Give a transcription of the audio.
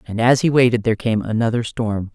And as he waited, there came another storm,